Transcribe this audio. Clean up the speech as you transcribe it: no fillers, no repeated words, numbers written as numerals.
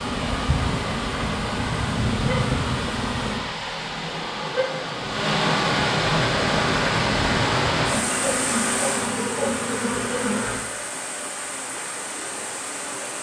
(no speech)